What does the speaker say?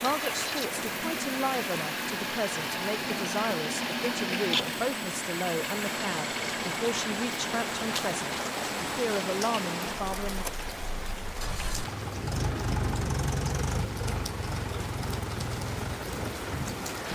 Margaret's thoughts were quite alive enough to the present to make her desirous of getting rid of both Mr. Lowe and the cab before she reached Frampton Crescent, for fear of alarming her father and mother.